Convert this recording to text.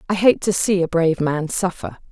I hate to see a brave man suffer.